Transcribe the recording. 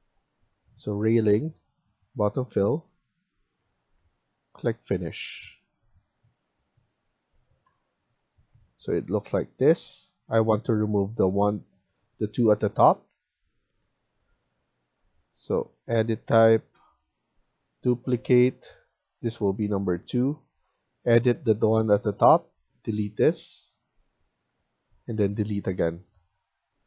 So railing, bottom fill, click finish. So it looks like this. I want to remove the two at the top. So edit type, duplicate. This will be number 2. Edit the one at the top, delete this, and then delete again.